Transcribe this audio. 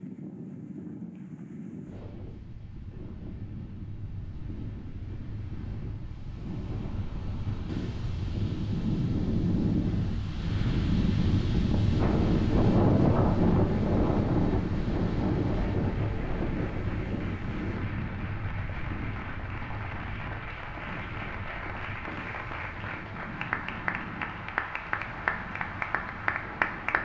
(no speech)